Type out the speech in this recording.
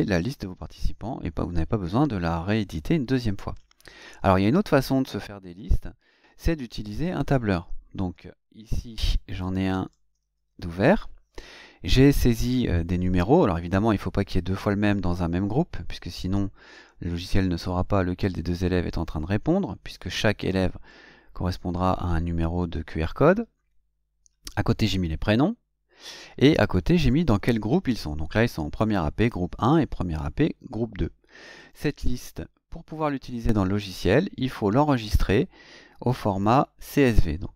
la liste de vos participants et vous n'avez pas besoin de la rééditer une deuxième fois. Alors il y a une autre façon de se faire des listes, c'est d'utiliser un tableur. Donc ici j'en ai un d'ouvert. J'ai saisi des numéros. Alors évidemment il ne faut pas qu'il y ait deux fois le même dans un même groupe, puisque sinon le logiciel ne saura pas lequel des deux élèves est en train de répondre, puisque chaque élève correspondra à un numéro de QR code. À côté j'ai mis les prénoms. Et à côté, j'ai mis dans quel groupe ils sont. Donc là, ils sont en première AP, groupe 1 et première AP, groupe 2. Cette liste, pour pouvoir l'utiliser dans le logiciel, il faut l'enregistrer au format CSV. Donc